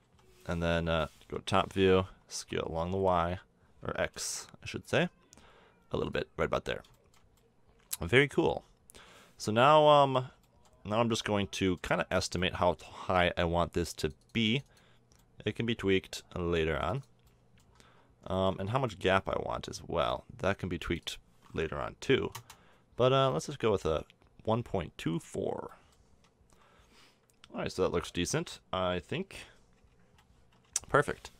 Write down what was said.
And then go to top view, scale along the Y, or X, I should say, a little bit, right about there. Very cool. So now I'm just going to kind of estimate how high I want this to be. It can be tweaked later on. And how much gap I want as well. That can be tweaked later on too. But let's just go with a 1.24. Alright, so that looks decent, I think. Perfect.